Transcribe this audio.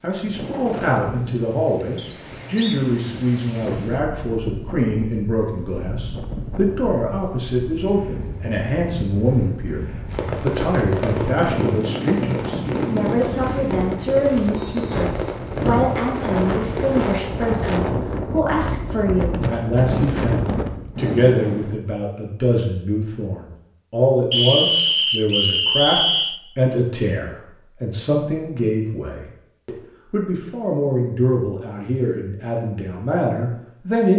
As he strolled out into the hallways, gingerly squeezing out ragfuls of cream in broken glass, the door opposite was open and a handsome woman appeared, attired in fashionable street dress. Never suffer them to remain seated while answering distinguished persons who ask for you. At last he found, together with about a dozen new thorn. All at once there was a crack and a tear, and something gave way. It would be far more endurable out here in Avondale Manor than in